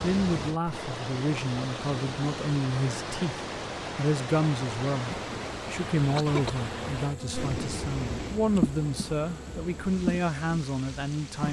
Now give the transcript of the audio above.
Finn would laugh at the vision that recovered not only his teeth, but his gums as well. Shook him all over, without the slightest sound. One of them, sir, that we couldn't lay our hands on at any time.